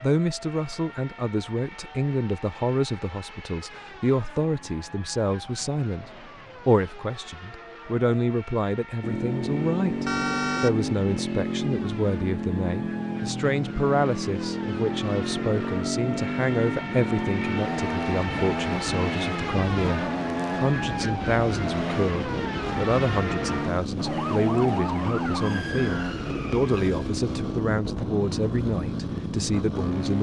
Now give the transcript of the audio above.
Though Mr. Russell and others wrote to England of the horrors of the hospitals, the authorities themselves were silent, or if questioned, would only reply that everything was all right. There was no inspection that was worthy of the name. The strange paralysis of which I have spoken seemed to hang over everything connected with the unfortunate soldiers of the Crimea. Hundreds and thousands were killed, but other hundreds and thousands lay wounded and helpless on the field. The orderly officer took the rounds of the wards every night to see that all was in